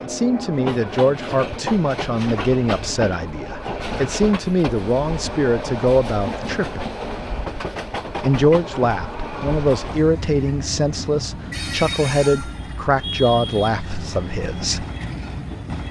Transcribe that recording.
It seemed to me that George harped too much on the getting upset idea. It seemed to me the wrong spirit to go about the tripping. And George laughed, one of those irritating, senseless, chuckle-headed, crack-jawed laughs of his.